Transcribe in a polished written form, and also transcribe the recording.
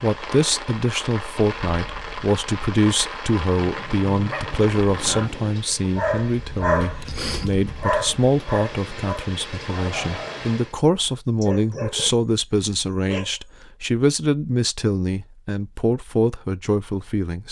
What this additional fortnight was to produce to her beyond the pleasure of sometimes seeing Henry Tilney made but a small part of Catherine's speculation. In the course of the morning which saw this business arranged, she visited Miss Tilney and poured forth her joyful feelings.